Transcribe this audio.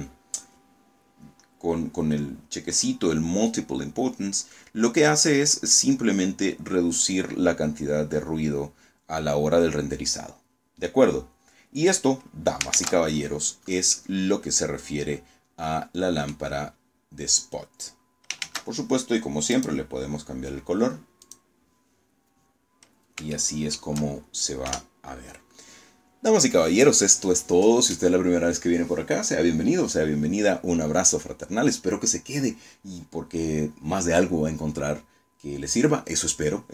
con el chequecito, el multiple importance, lo que hace es simplemente reducir la cantidad de ruido a la hora del renderizado. ¿De acuerdo? Y esto, damas y caballeros, es lo que se refiere a la lámpara de Spot. Por supuesto, y como siempre, le podemos cambiar el color. Y así es como se va a ver. Damas y caballeros, esto es todo. Si usted es la primera vez que viene por acá, sea bienvenido, sea bienvenida. Un abrazo fraternal. Espero que se quede y porque más de algo va a encontrar que le sirva. Eso espero.